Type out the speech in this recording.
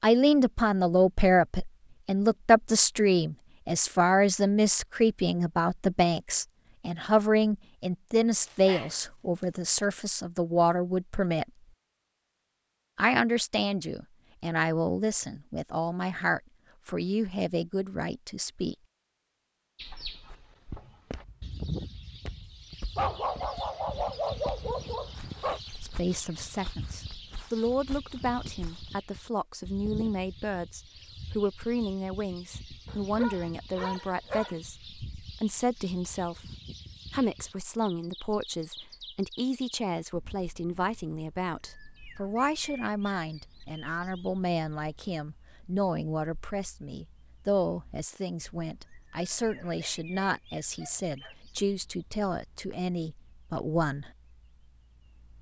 I leaned upon the low parapet and looked up the stream as far as the mist creeping about the banks and hovering in thinnest veils over the surface of the water would permit. "I understand you, and I will listen with all my heart, for you have a good right to speak." Space of seconds. The Lord looked about him at the flocks of newly made birds who were preening their wings and wondering at their own bright feathers, and said to himself, hammocks were slung in the porches and easy chairs were placed invitingly about. For why should I mind an honorable man like him knowing what oppressed me, though, as things went, I certainly should not, as he said, choose to tell it to any but one.